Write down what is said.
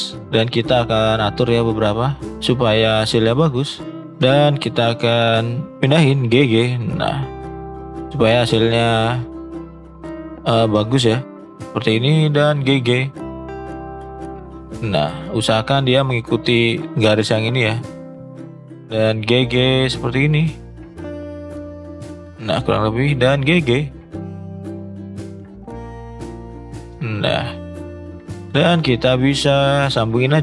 dan kita akan atur ya beberapa supaya hasilnya bagus, dan kita akan pindahin GG nah supaya hasilnya bagus ya seperti ini, dan GG. Nah usahakan dia mengikuti garis yang ini ya, dan GG seperti ini. Nah kurang lebih, dan GG. Nah dan kita bisa sambungin aja.